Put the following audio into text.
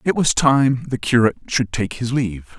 It was time the curate should take his leave.